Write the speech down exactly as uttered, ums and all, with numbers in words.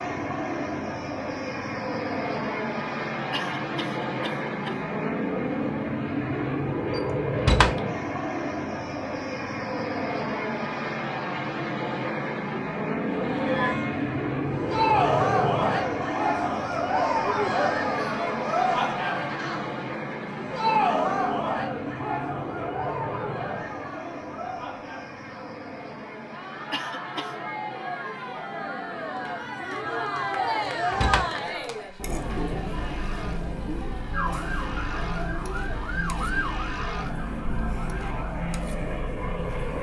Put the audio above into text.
(no speech)